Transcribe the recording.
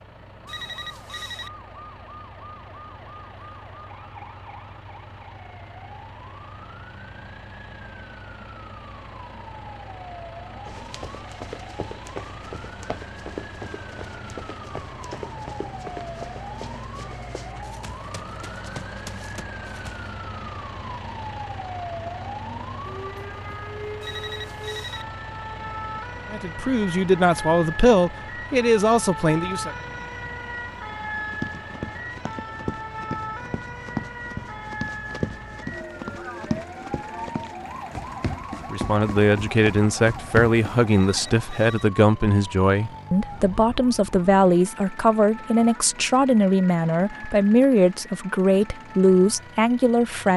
It proves you did not swallow the pill. It is also plain that you said... responded the educated insect, fairly hugging the stiff head of the Gump in his joy. The bottoms of the valleys are covered in an extraordinary manner by myriads of great, loose, angular